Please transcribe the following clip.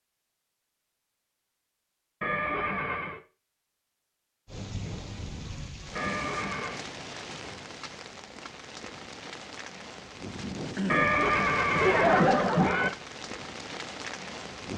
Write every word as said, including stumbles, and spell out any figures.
(no speech)